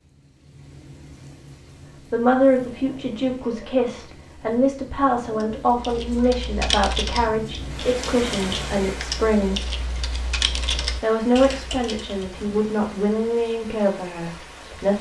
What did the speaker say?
The mother of the future Duke was kissed, and Mr. Palliser went off on his mission about the carriage, its cushions, and its springs. There was no expenditure that he would not willingly incur for her.